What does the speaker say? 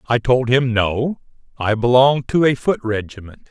I told him no, I belonged to a foot regiment.